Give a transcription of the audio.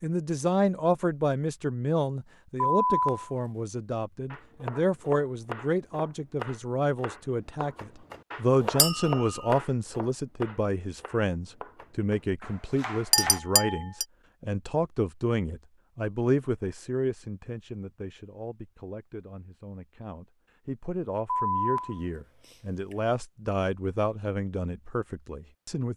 In the design offered by Mr. Milne, the elliptical form was adopted, and therefore it was the great object of his rivals to attack it. Though Johnson was often solicited by his friends to make a complete list of his writings, and talked of doing it, I believe with a serious intention that they should all be collected on his own account, he put it off from year to year, and at last died without having done it perfectly. With